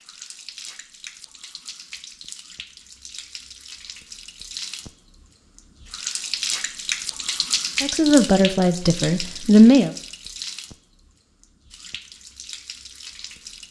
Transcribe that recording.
Sexes of butterflies differ. The male